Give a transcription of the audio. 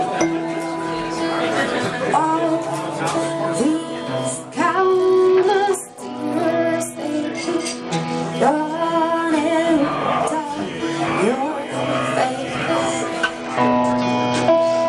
(no speech)